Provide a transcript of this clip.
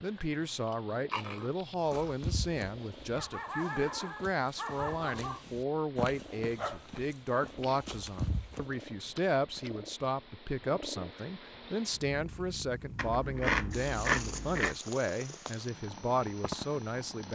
Then Peter saw right in a little hollow in the sand, with just a few bits of grass for a lining, 4 white eggs with big dark blotches on them. Every few steps he would stop to pick up something, then stand for a second bobbing up and down in the funniest way, as if his body was so nicely